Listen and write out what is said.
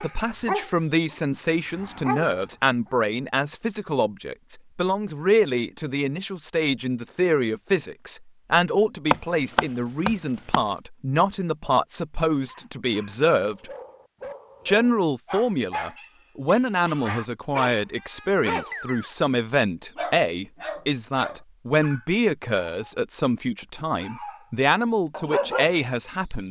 The passage from these sensations to nerves and brain as physical objects belongs really to the initial stage in the theory of physics, and ought to be placed in the reasoned part, not in the part supposed to be observed. General formula: when an animal has acquired experience through some event A, is that when B occurs at some future time, the animal to which A has happened